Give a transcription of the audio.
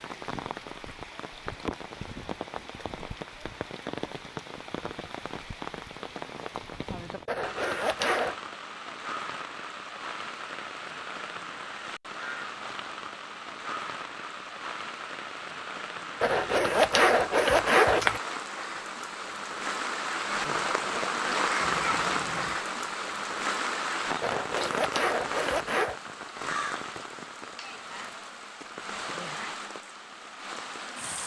(no speech)